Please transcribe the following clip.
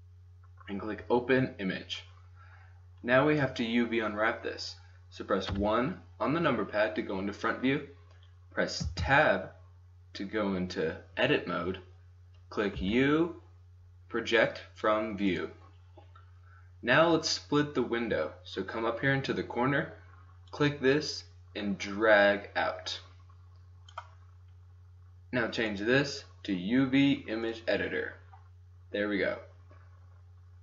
and click Open Image. Now we have to UV unwrap this. So press 1 on the number pad to go into front view, press Tab to go into edit mode, click U, project from view. Now let's split the window. So come up here into the corner, click this and drag out. Now change this to UV Image Editor. There we go.